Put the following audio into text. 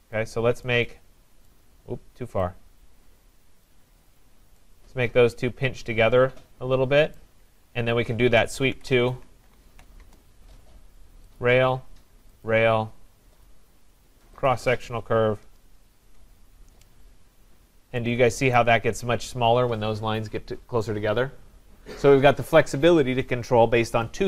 Okay, so let's make, too far. Let's make those two pinch together a little bit, and then we can do that sweep to rail, rail, cross-sectional curve. And do you guys see how that gets much smaller when those lines get closer together? So we've got the flexibility to control based on two